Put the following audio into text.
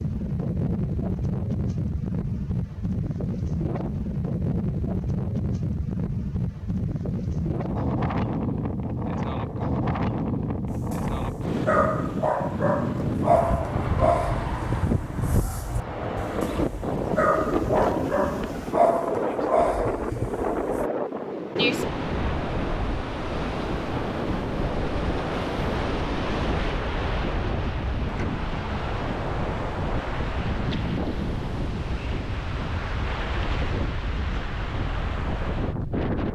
(no speech)